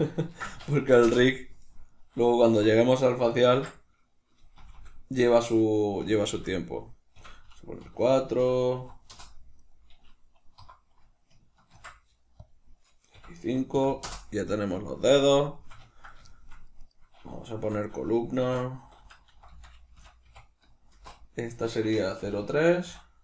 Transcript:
Porque el Rick, luego cuando lleguemos al facial, lleva su tiempo. Se pone 4. Y 5. Ya tenemos los dedos. Vamos a poner columna. Esta sería 0,3.